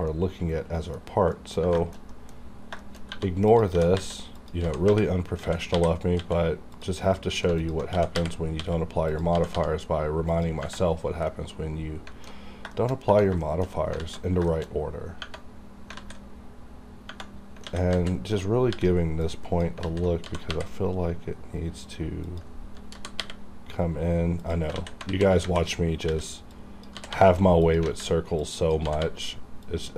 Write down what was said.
are looking at as our part. So ignore this, you know, really unprofessional of me, but just have to show you what happens when you don't apply your modifiers by reminding myself what happens when you don't apply your modifiers in the right order. And just really giving this point a look because I feel like it needs to come in. I know you guys watch me just have my way with circles so much.